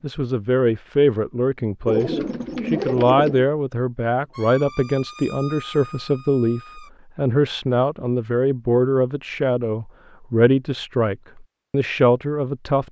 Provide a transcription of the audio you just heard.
This was a very favorite lurking place. She could lie there with her back right up against the undersurface of the leaf, and her snout on the very border of its shadow, ready to strike. In the shelter of a tough